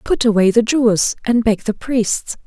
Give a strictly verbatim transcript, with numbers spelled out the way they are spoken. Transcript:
Put away the Jews and beg the priests